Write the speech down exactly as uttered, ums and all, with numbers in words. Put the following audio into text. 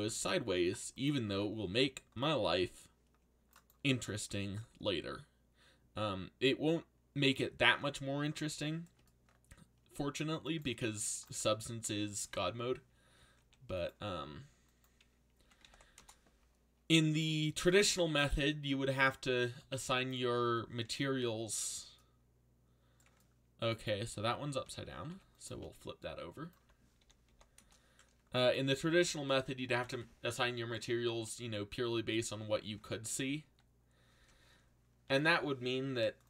sideways, even though it will make my life interesting later. Um, it won't make it that much more interesting, fortunately, because Substance is God mode. But um, in the traditional method, you would have to assign your materials. Okay, so that one's upside down, so we'll flip that over. Uh, in the traditional method, you'd have to assign your materials, you know, purely based on what you could see. And that would mean that